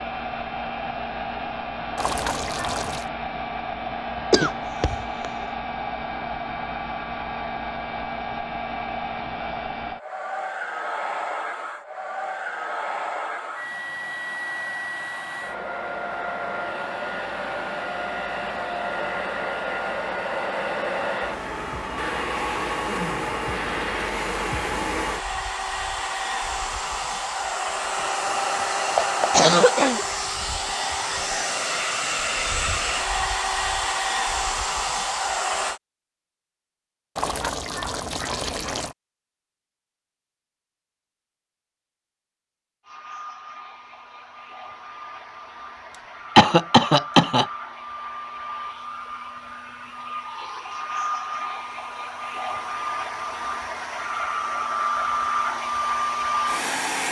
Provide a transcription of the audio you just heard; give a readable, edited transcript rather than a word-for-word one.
(no speech)